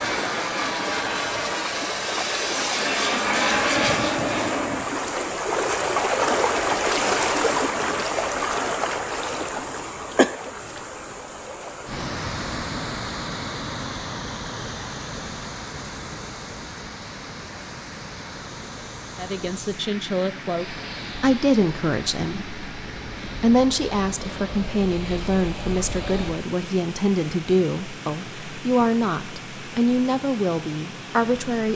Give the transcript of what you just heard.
Head against the chinchilla cloak. I did encourage him. And then she asked if her companion had learned from Mr. Goodwood what he intended to do. "Oh, you are not, and you never will be, arbitrary